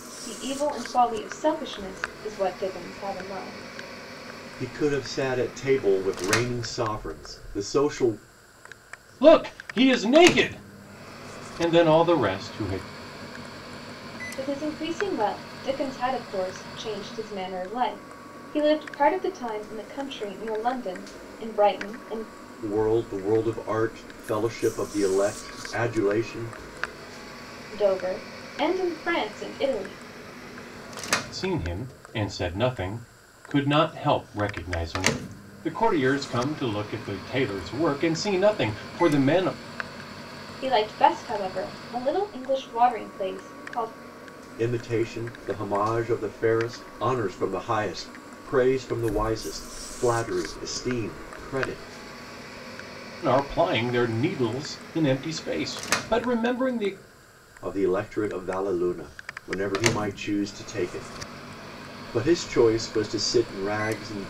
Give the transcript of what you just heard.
The evil and folly of selfishness is what Dickens had in mind. He could have sat at table with reigning sovereigns. The social... Look! He is naked! And then all the rest who had... With his increasing wealth, Dickens had, of course, changed his manner of life. He lived part of the time in the country near London, in Brighton, in... The world of art, fellowship of the elect, adulation. Dover, and in France and Italy. Seen him, and said nothing, could not help recognizing it. The courtiers come to look at the tailor's work and see nothing, for the men... He liked best, however, a little English watering place called... Imitation, the homage of the fairest, honors from the highest, praise from the wisest, flattery, esteem, credit. Are plying their needles in empty space, but remembering the... of the electorate of Valleluna, whenever he might choose to take it. But his choice was to sit in rags and